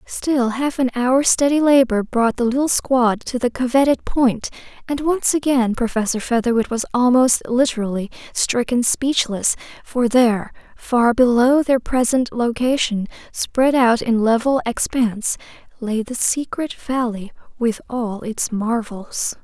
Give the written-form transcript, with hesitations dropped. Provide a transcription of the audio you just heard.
Still, half an hour's steady labor brought the little squad to the coveted point, and once again Professor Featherwit was almost literally stricken speechless, for there, far below their present location, spread out in level expanse, lay the secret valley with all its marvels.